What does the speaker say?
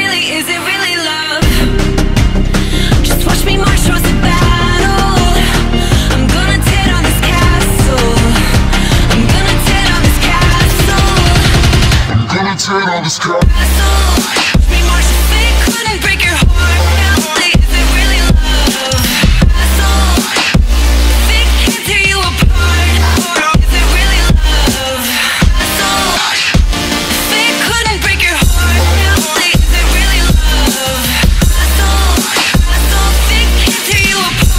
Is it really love? Just watch me march towards the battle. I'm gonna tear down this castle. I'm gonna tear down this castle. I'm gonna tear down this castle. Watch me march, they couldn't break your heart. Now is it really love? Castle, they can't tear you apart. Is it really love? Castle, they couldn't break your heart. Now is it really love? Castle, they can't tear you apart.